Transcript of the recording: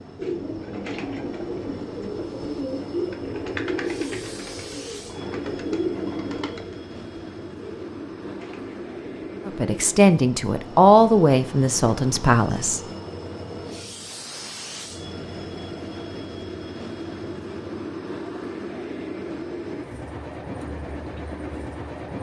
But extending to it all the way from the Sultan's palace.